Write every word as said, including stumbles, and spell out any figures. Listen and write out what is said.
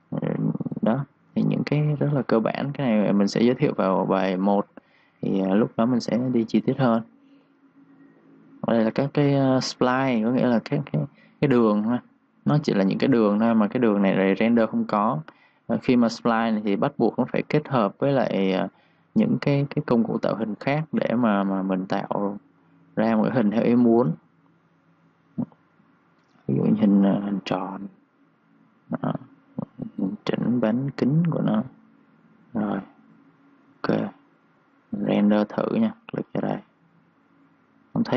Đó thì những cái rất là cơ bản, cái này mình sẽ giới thiệu vào bài một, thì lúc đó mình sẽ đi chi tiết hơn. Ở đây là các cái spline, có nghĩa là các cái, cái đường ha. Nó chỉ là những cái đường thôi, mà cái đường này render không có. Khi mà spline này thì bắt buộc nó phải kết hợp với lại những cái cái công cụ tạo hình khác để mà mà mình tạo ra một cái hình theo ý muốn. Ví dụ như hình, hình tròn, đó, chỉnh bán kính của nó. Rồi ok, render thử nha, click vào đây.